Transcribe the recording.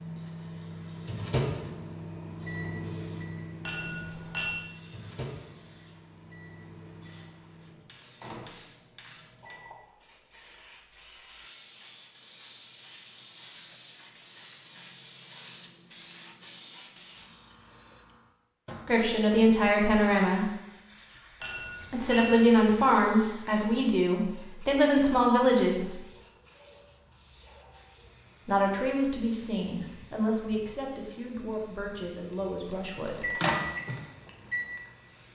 Description of the entire panorama. Instead of living on farms, as we do, they live in small villages. Not a tree was to be seen, unless we accept a few dwarf birches as low as brushwood.